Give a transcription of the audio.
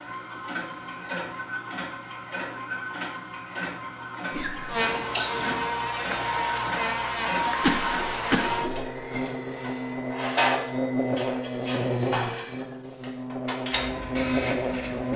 (no speech)